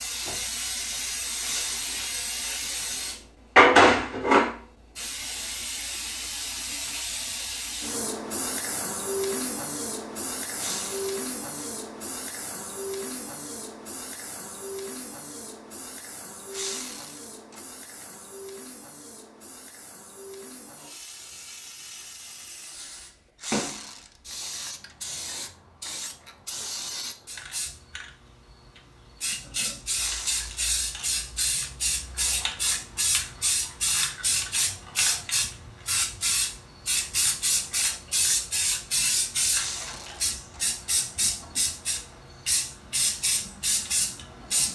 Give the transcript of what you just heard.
(no speech)